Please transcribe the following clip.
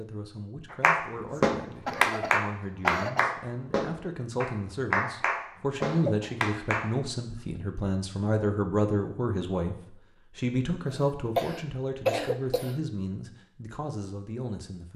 through some witchcraft or art magic among her dealings, and after consulting the servants, for she knew that she could expect no sympathy in her plans from either her brother or his wife, she betook herself to a fortune-teller to discover through his means the causes of the illness in the family.